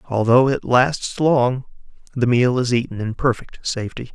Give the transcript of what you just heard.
Although it lasts long, the meal is eaten in perfect safety.